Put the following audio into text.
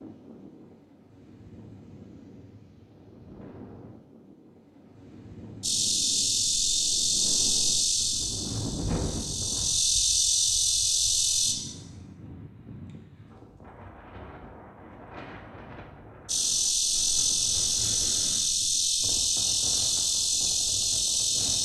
(no speech)